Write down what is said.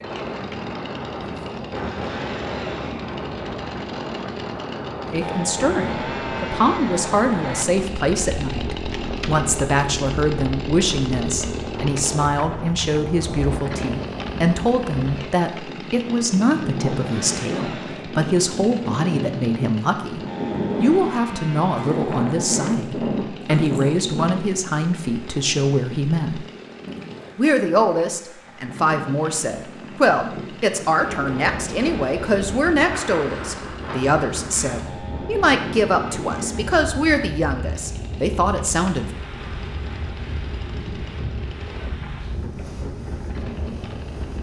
Faith and stirring. The pond was hardly a safe place at night. Once the bachelor heard them wishing this, and he smiled and showed his beautiful teeth, and told them that it was not the tip of his tail, but his whole body that made him lucky. You will have to gnaw a little on this side. And he raised one of his hind feet to show where he meant. We're the oldest, and 5 more said, well, it's our turn next anyway, 'cause we're next oldest. The others said, you might give up to us because we're the youngest. They thought it sounded.